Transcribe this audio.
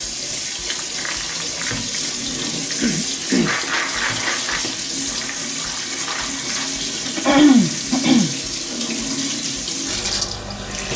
(no speech)